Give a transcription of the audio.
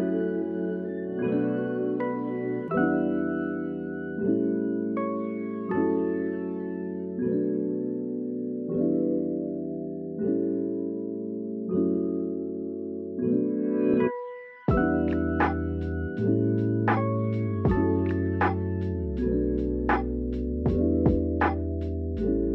(no speech)